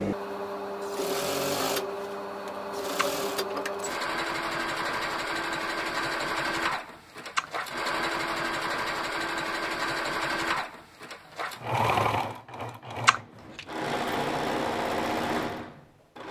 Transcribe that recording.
(no speech)